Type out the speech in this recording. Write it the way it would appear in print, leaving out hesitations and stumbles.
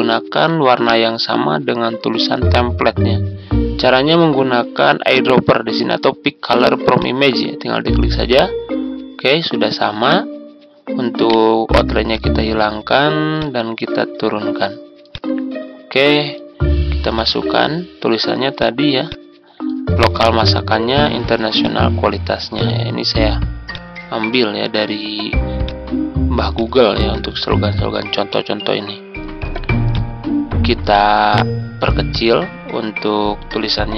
Gunakan warna yang sama dengan tulisan template-nya. Caranya menggunakan eyedropper di sini atau pick color from image ya. Tinggal diklik saja. Oke, sudah sama. Untuk outline-nya kita hilangkan dan kita turunkan. Oke, kita masukkan tulisannya tadi ya. Lokal masakannya, internasional kualitasnya. Ini saya ambil ya dari Mbah Google ya untuk slogan-slogan contoh-contoh ini. Kita perkecil untuk tulisannya.